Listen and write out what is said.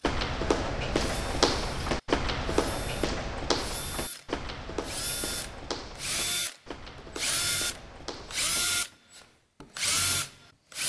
(no speech)